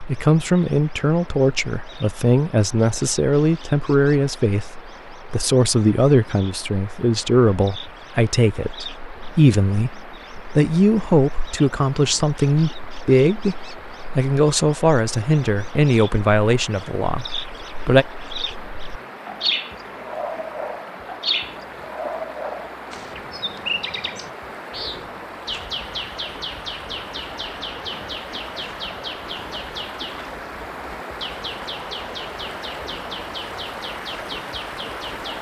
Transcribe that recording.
It comes from internal torture, a thing as necessarily temporary as faith. The source of the other kind of strength is durable. I take it, evenly, that you hope to accomplish something big? I can go so far as to hinder any open violation of the law, but